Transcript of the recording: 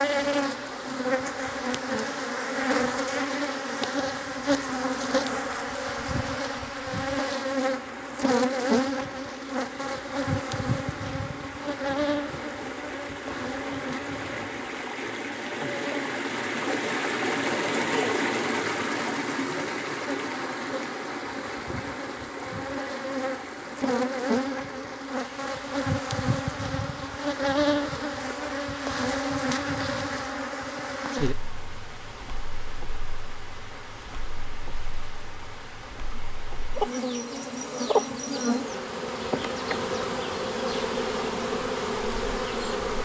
(no speech)